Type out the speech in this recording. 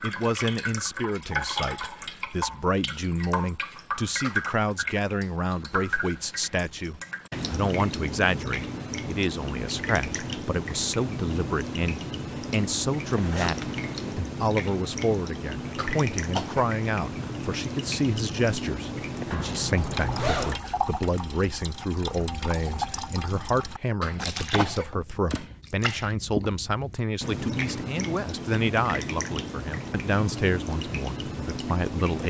It was an inspiriting sight, this bright June morning, to see the crowds gathering around Braithwaite's statue. I don't want to exaggerate. It is only a scratch, but it was so deliberate and so dramatic. And Oliver was forward again, pointing and crying out, for she could see his gestures. Then she sank back quickly, the blood racing through her old veins, and her heart hammering at the base of her throat. Ben and Shine sold them simultaneously to East and West. Then he died, luckily for him. Went downstairs once more, where the quiet little